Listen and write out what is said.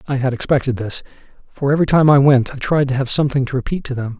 I had expected this. For every time I went, I tried to have something to repeat to them.